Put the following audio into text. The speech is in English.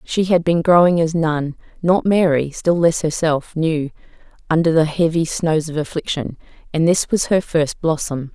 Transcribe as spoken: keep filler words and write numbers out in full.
She had been growing as none, not Mary, still less herself, knew, under the heavy snows of affliction, and this was her first blossom.